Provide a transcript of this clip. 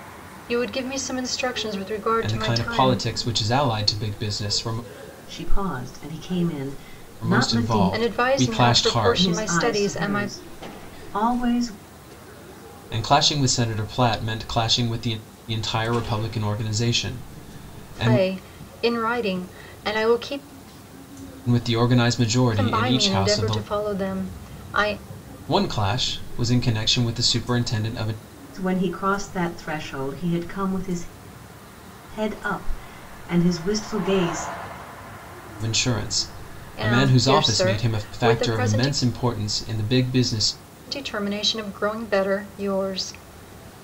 You would give me some instructions with regard to my time. And the kind of politics which is allied to big business. She paused, and he came in, most involved. And advised me how to proportion my studies and my... Always... And clashing with Senator Platt meant clashing with the entire Republican organization. And in writing, and I will keep... with the organized majority in each house of the... to follow them. One clash was in connection with the superintendent of a... When he crossed that threshold, he had come with his head up, and his wistful gaze... of insurance. A man whose office made him a factor of immense importance in the big business... determination of growing better, yours.